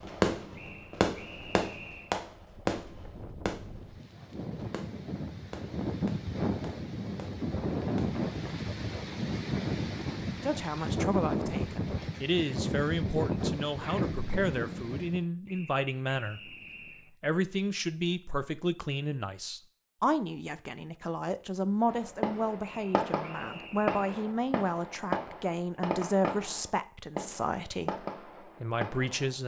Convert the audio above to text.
Judge how much trouble I've taken. It is very important to know how to prepare their food in an inviting manner. Everything should be perfectly clean and nice. I knew Yevgeny Nikolaevich as a modest and well-behaved young man, whereby he may well attract, gain, and deserve respect in society. And my breeches